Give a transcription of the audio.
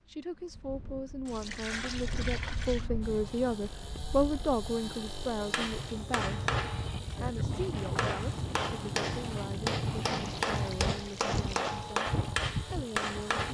She took his forepaws in one hand and lifted up the forefinger of the other, while the dog wrinkled his brows and looked embarrassed. "And a seedy old Alice," said the doctor, rising, pushing his chair away and looking down at himself. "Hello, young woman.